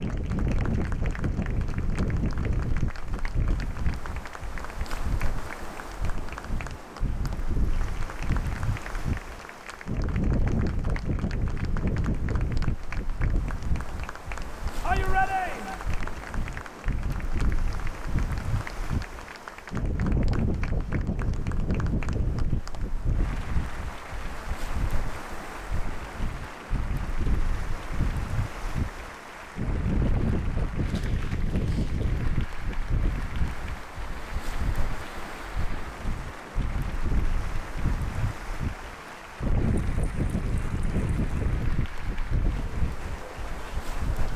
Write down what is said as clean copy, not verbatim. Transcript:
(no speech)